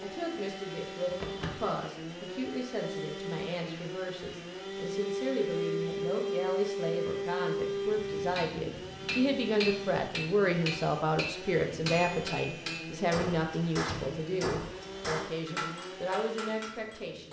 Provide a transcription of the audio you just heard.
took Mr. Ditchfield to pause, acutely sensitive to my aunt's reverses, and sincerely believing that no galley slave or convict worked as I did, he had begun to fret and worry himself out of spirits and appetite as having nothing useful to do. On occasion that I was in expectation